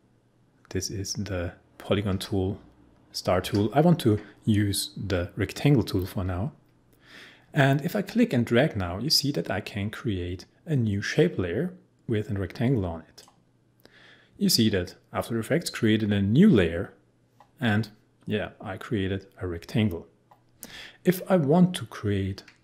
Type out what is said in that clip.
This is the polygon tool, star tool. I want to use the rectangle tool for now. And if I click and drag now, you see that I can create a new shape layer with a rectangle on it. You see that After Effects created a new layer, and yeah, I created a rectangle. If I want to create